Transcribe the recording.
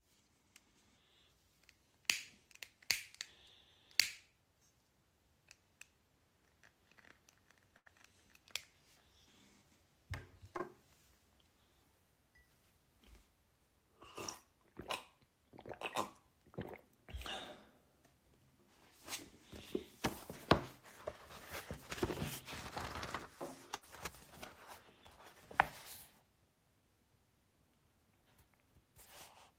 (no speech)